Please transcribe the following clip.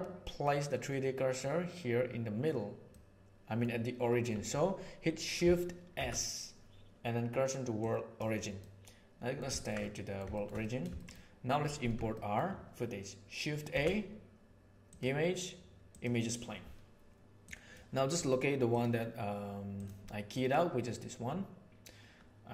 place the 3D cursor here in the middle, I mean at the origin. So hit Shift S and then cursor to world origin. Now I'm gonna stay to the world origin. Now let's import our footage. Shift A, image, images plane. Now just locate the one that I keyed out, which is this one.